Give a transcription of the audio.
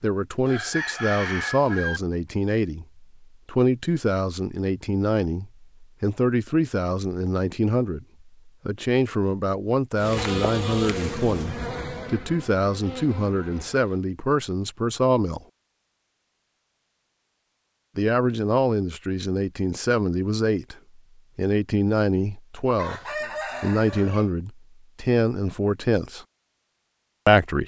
There were 26,000 sawmills in 1880, 22,000 in 1890, and 33,000 in 1900, a change from about 1,920 to 2,270 persons per sawmill. The average in all industries in 1870 was 8, in 1890, 12, in 1900, 10 4/10. Factories.